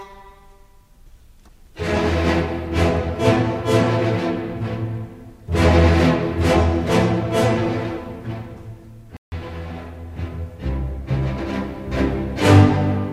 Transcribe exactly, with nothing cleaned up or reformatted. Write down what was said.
(no speech)